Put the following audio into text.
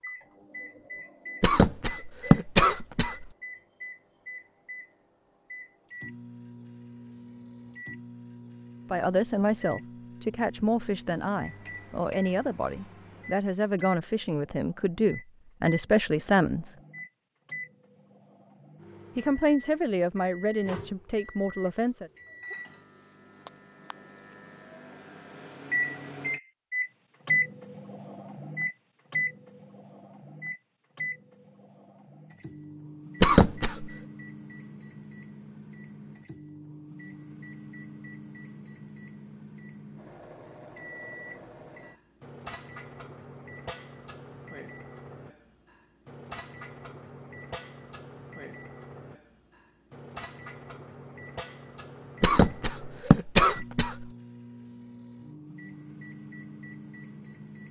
by others and myself, to catch more fish than I, or any other body, that has ever gone a-fishing with him could do, and especially salmons. He complains heavily of my readiness to take mortal offence at